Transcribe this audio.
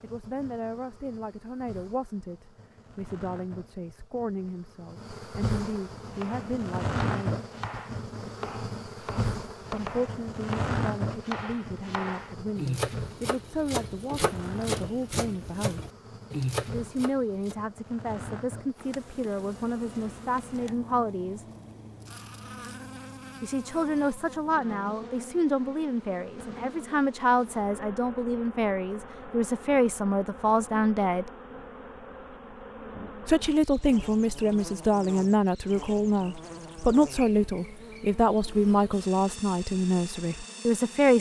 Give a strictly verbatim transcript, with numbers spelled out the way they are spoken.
It was then that I rushed in like a tornado, wasn't it? Mister Darling would say, scorning himself. And indeed, he had been like a tornado. Unfortunately, Mister Darling could not leave it hanging out the window. It looked so like the washing and lowered the whole tone of the house. It was humiliating to have to confess that this conceit of Peter was one of his most fascinating qualities. You see, children know such a lot now, they soon don't believe in fairies, and every time a child says, I don't believe in fairies, there is a fairy somewhere that falls down dead. Such a little thing for Mister and Missus Darling and Nana to recall now, but not so little, if that was to be Michael's last night in the nursery. There is a fairy